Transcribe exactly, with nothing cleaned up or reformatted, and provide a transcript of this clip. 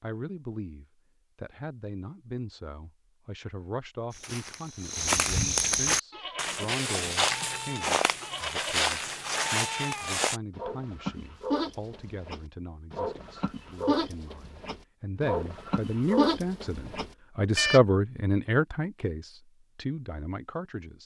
I really believe that had they not been so, I should have rushed off incontinently when Prince, Rondor, and, my chances of finding the time machine altogether into non-existence were in mind. And then, by the merest accident, I discovered in an airtight case two dynamite cartridges.